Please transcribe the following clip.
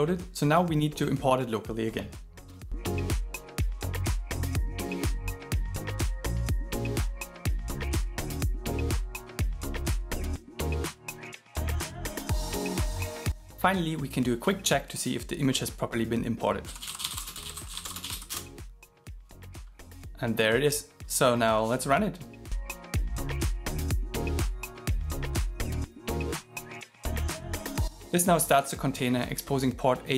So now we need to import it locally again. Finally, we can do a quick check to see if the image has properly been imported. And there it is. So now let's run it. This now starts the container exposing port